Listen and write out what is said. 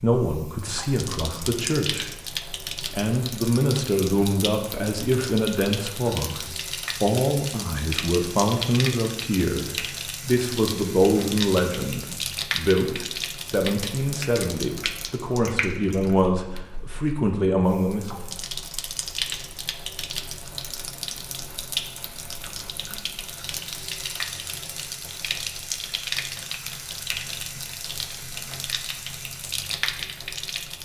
No one could see across the church, and the minister loomed up as if in a dense fog. All eyes were fountains of tears. This was the Golden Legend, built 1770. The chorister even was frequently among them.